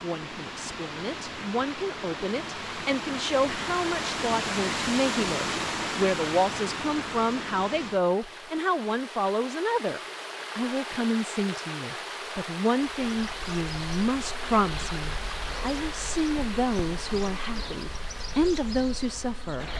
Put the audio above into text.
One can explain it, one can open it, and can show how much thought went to making it, where the waltzes come from, how they go, and how one follows another. I will come and sing to you, but one thing you must promise me. I will sing of those who are happy, and of those who suffer,